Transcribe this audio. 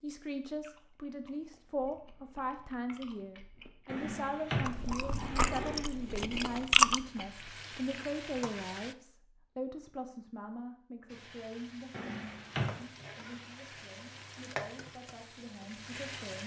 These creatures breed at least 4 or 5 times a year, and the southern confused and 7 little baby mice in each nest. When the great day arrives, Lotus Blossom's mama makes a train in the hand, and this is a train, and it always gets back to the hand with a train.